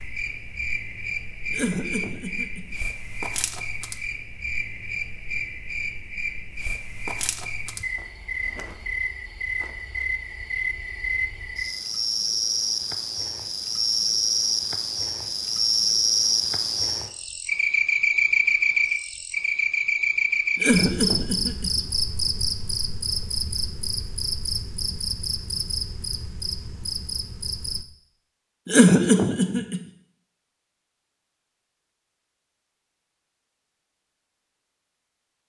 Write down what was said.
(no speech)